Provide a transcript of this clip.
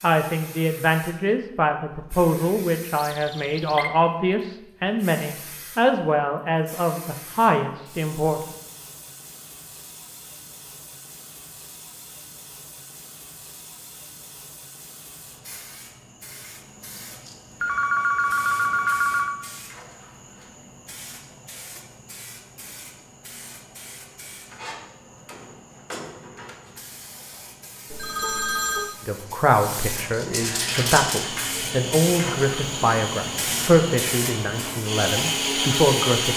I think the advantages by the proposal which I have made are obvious and many, as well as of the highest importance. The crowd picture is The Battle, an old Griffith biograph, first issued in 1911, before Griffith